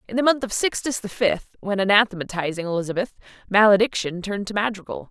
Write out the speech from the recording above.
In the month of Sixtus V, when anathematizing Elizabeth, malediction turned to madrigal.